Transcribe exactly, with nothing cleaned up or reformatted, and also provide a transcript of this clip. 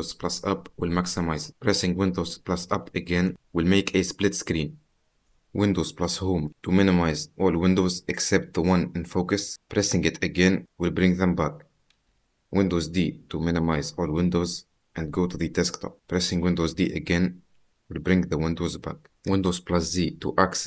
plus up will maximize. Pressing Windows plus up again will make a split screen. Windows plus home to minimize all windows except the one in focus. Pressing it again will bring them back. Windows D to minimize all windows and go to the desktop. Pressing Windows D again will bring the windows back. Windows plus Z to access